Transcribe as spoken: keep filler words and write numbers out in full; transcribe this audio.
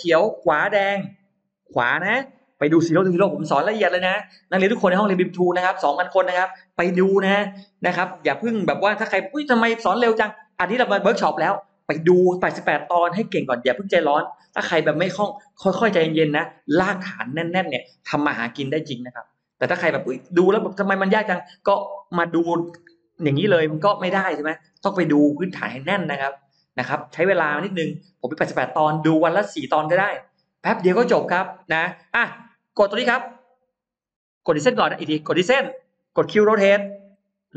เขียวขวาแดงขวานะไปดูซีโร่ทูฮีโร่ผมสอนละเอียดเลยนะนักเรียนทุกคนในห้องเรียนบิมทูนะครับ สองพัน คนนะครับไปดูนะนะครับอย่าเพิ่งแบบว่าถ้าใครอุ้ยทำไมสอนเร็วจังอันนี้เรามาเวิร์กช็อปแล้วไปดูแปดสิบแปดตอนให้เก่งก่อนอย่าเพิ่งใจร้อนถ้าใครแบบไม่คล่องค่อยๆใจเย็นๆนะลากฐานแน่นๆเนี่ยทำมาหากินได้จริงนะครับแต่ถ้าใครแบบดูแล้วแบบทำไมมันยากจังก็มาดูอย่างนี้เลยมันก็ไม่ได้ใช่ไหมต้องไปดูพื้นฐานให้แน่นนะครับนะครับใช้เวลานิดนึงผมมีแปดสิบแปดตอนดูวันละสี่ตอนก็ได้แป๊บเดียวก็จบครับนะอ่ะกดตัวนี้ครับกดที่เส้นก่อนอีกทีกดที่เส้นกดคิวโรเทต